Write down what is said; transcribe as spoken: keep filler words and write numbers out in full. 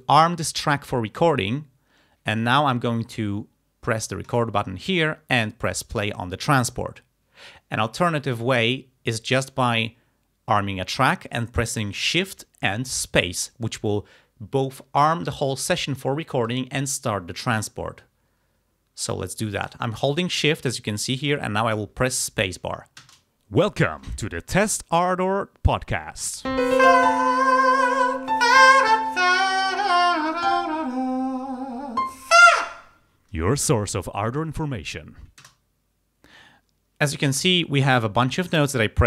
arm this track for recording, and now I'm going to press the record button here and press play on the transport. An alternative way is just by arming a track and pressing Shift and space, which will both arm the whole session for recording and start the transport. So let's do that. I'm holding Shift, as you can see here, and now I will press spacebar. Welcome to the Test Ardor podcast. Your source of Ardor information. As you can see, we have a bunch of notes that I press